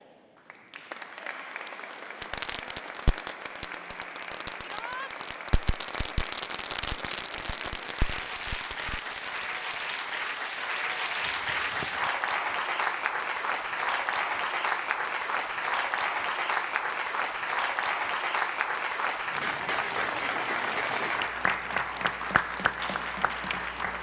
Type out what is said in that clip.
(no speech)